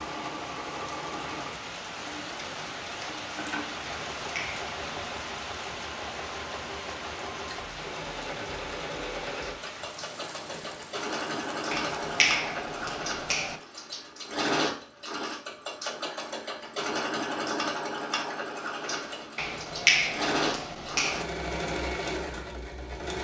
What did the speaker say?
(no speech)